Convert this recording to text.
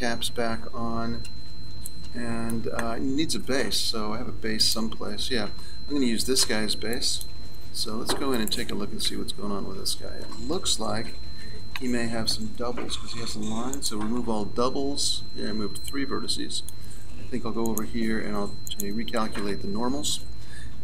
caps back on, and it needs a base, so I have a base someplace. Yeah, I'm going to use this guy's base. So let's go in and take a look and see what's going on with this guy. It looks like he may have some doubles because he has some lines. So remove all doubles. Yeah, I moved 3 vertices. I think I'll go over here and I'll recalculate the normals.